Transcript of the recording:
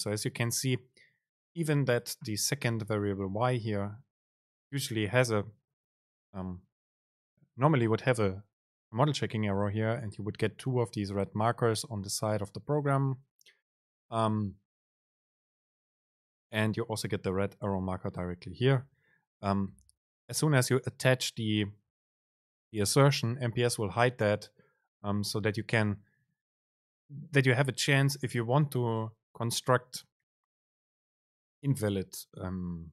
So as you can see, even that the second variable y here usually has a, normally would have a model checking error here, and you would get 2 of these red markers on the side of the program. And you also get the red arrow marker directly here. As soon as you attach the assertion, MPS will hide that so that you have a chance, if you want to construct invalid